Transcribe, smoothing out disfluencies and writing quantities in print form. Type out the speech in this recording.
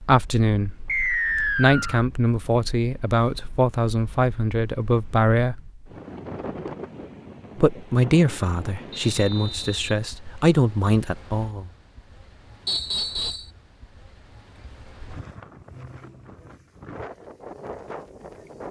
Afternoon. Night camp number 40, about 4,500 above barrier. But my dear father, she said, much distressed, I don't mind at all.